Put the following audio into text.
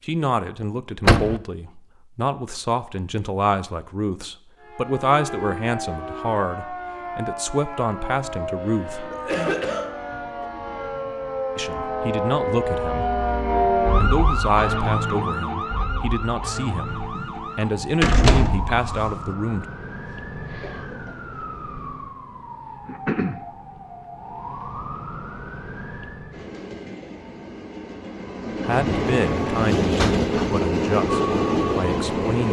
She nodded and looked at him boldly, not with soft and gentle eyes like Ruth's, but with eyes that were handsome and hard, and that swept on past him to Ruth. He did not look at him, and though his eyes passed over him, he did not see him, and as in a dream he passed out of the room. Hadn't been kind and gentle, but unjust, by explaining